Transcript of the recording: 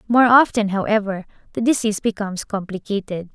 More often, however, the disease becomes complicated.